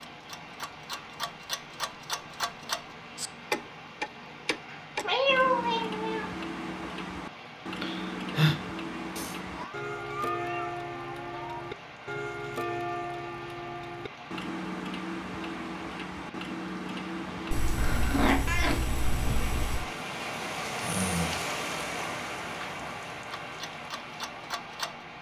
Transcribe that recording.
(no speech)